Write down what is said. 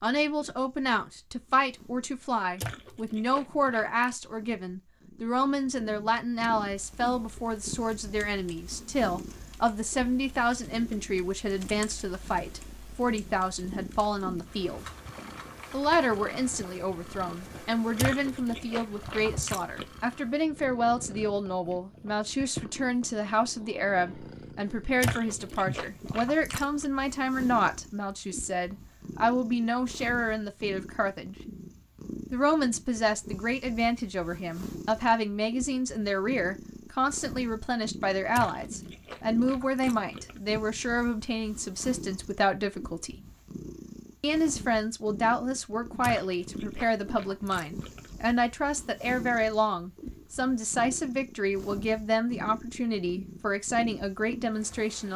Unable to open out, to fight, or to fly, with no quarter asked or given, the Romans and their Latin allies fell before the swords of their enemies, till, of the 70,000 infantry which had advanced to the fight, 40,000 had fallen on the field. The latter were instantly overthrown, and were driven from the field with great slaughter. After bidding farewell to the old noble, Malchus returned to the house of the Arab, and prepared for his departure. "Whether it comes in my time or not," Malchus said, "I will be no sharer in the fate of Carthage." The Romans possessed the great advantage over him of having magazines in their rear, constantly replenished by their allies, and move where they might, they were sure of obtaining subsistence without difficulty. He and his friends will doubtless work quietly to prepare the public mind, and I trust that ere very long, some decisive victory will give them the opportunity for exciting a great demonstration